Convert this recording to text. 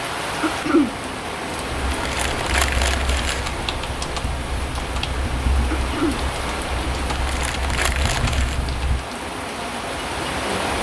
(no speech)